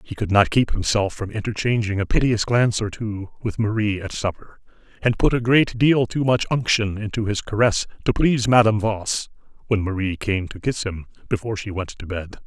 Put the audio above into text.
He could not keep himself from interchanging a piteous glance or two with Marie at supper, and put a great deal too much unction into his caress to please Madame Voss, when Marie came to kiss him before she went to bed.